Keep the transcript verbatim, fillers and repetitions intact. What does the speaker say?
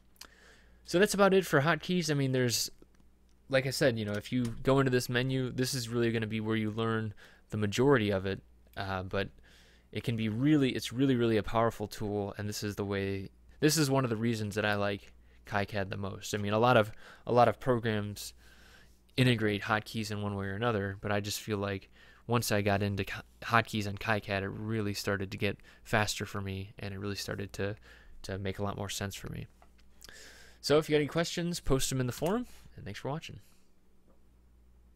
So that's about it for hotkeys. I mean, there's, like I said, you know, if you go into this menu, this is really going to be where you learn the majority of it. Uh, but it can be really, it's really, really a powerful tool. And this is the way, this is one of the reasons that I like KiCad the most. I mean, a lot of, a lot of programs integrate hotkeys in one way or another, but I just feel like once I got into hotkeys on KiCad, it really started to get faster for me, and it really started to, to make a lot more sense for me. So if you got any questions, post them in the forum, and thanks for watching.